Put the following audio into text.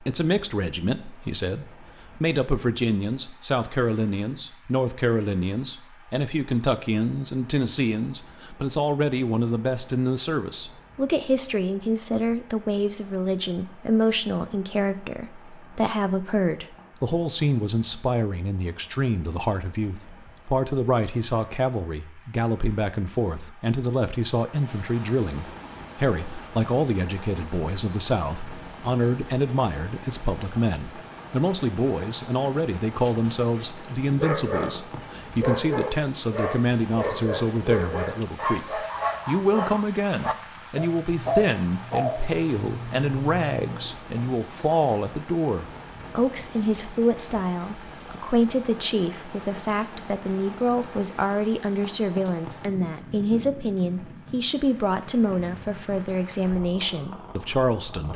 "It's a mixed regiment," he said, "made up of Virginians, South Carolinians, North Carolinians, and a few Kentuckians and Tennesseans, but it's already one of the best in the service." Look at history and consider the waves of religion, emotional in character, that have occurred. The whole scene was inspiring in the extreme to the heart of youth. Far to the right he saw cavalry galloping back and forth, and to the left he saw infantry drilling. Harry, like all the educated boys of the South, honored and admired its public men. They're mostly boys, and already they call themselves the Invincibles. You can see the tents of their commanding officers over there by that little creek. "You will come again, and you will be thin and pale and in rags, and you will fall at the door." Oakes, in his fluent style, acquainted the chief with the fact that the Negro was already under surveillance and that, in his opinion, he should be brought to Mona for further examination. Of Charleston,